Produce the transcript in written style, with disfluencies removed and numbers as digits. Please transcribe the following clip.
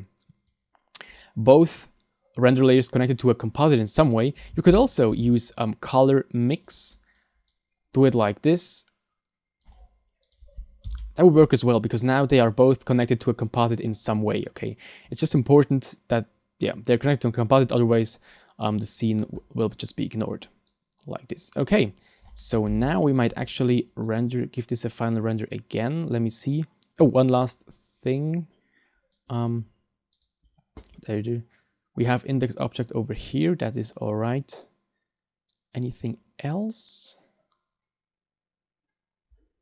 both render layers connected to a composite in some way. You could also use color mix, do it like this. That would work as well, because now they are both connected to a composite in some way, okay? It's just important that, yeah, they're connected to a composite, otherwise the scene will just be ignored, like this. Okay, so now we might actually give this a final render again. Let me see. Oh, one last thing. We have index object over here, that is all right. Anything else?